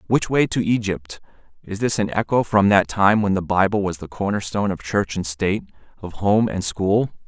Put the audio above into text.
Which way to Egypt? Is this an echo from that time when the Bible was the cornerstone of church and state, of home and school?